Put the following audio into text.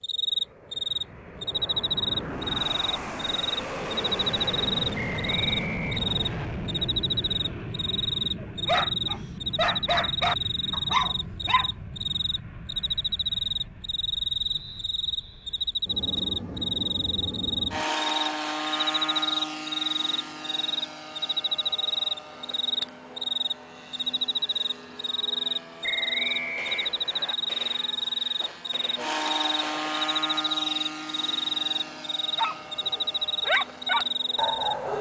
(no speech)